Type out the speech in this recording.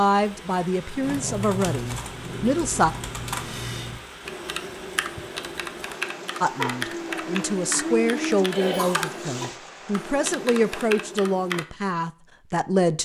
arrived by the appearance of a ruddy, middle-sized buttoned into a square-shouldered overcoat, who presently approached along the path that led